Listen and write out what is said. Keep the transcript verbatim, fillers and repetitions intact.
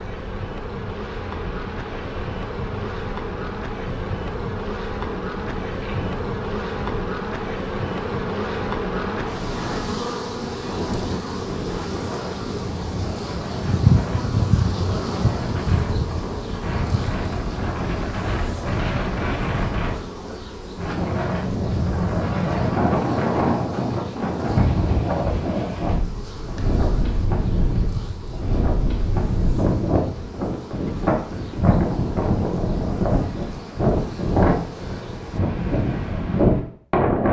(no speech)